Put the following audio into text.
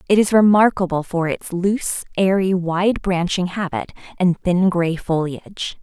It is remarkable for its loose, airy, wide-branching habit and thin gray foliage.